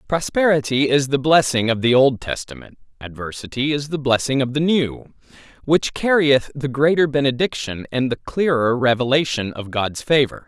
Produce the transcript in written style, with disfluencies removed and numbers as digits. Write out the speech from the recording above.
Prosperity is the blessing of the Old Testament. Adversity is the blessing of the New, which carrieth the greater benediction and the clearer revelation of God's favor.